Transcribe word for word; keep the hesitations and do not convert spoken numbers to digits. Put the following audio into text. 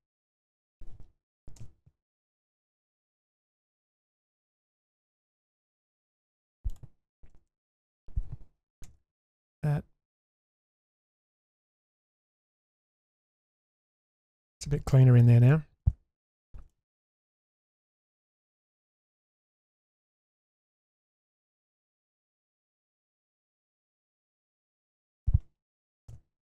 That. It's a bit cleaner in there now.